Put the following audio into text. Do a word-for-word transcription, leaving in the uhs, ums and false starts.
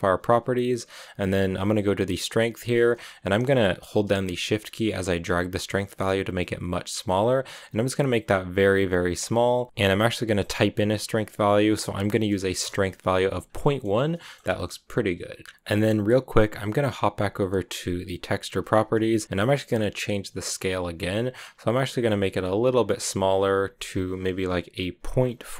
our properties, and then I'm going to go to the strength here, and I'm going to hold down the shift key as I drag the strength value to make it much smaller, and I'm just going to make that very, very small, and I'm actually going to type in a strength value, so I'm going to use a strength value of zero point one. That looks pretty good. And then real quick, I'm going to hop back over to the texture properties, and I'm actually going to change the scale again, so I'm actually going to make it a little bit smaller to maybe like a zero point four